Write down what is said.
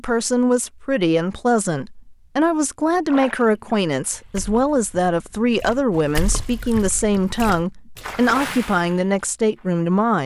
person was pretty and pleasant, and I was glad to make her acquaintance, as well as that of 3 other women speaking the same tongue and occupying the next stateroom to mine.